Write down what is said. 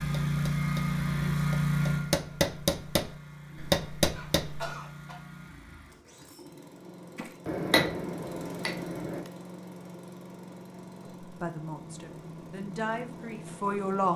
By the monster, then die of grief for your loss.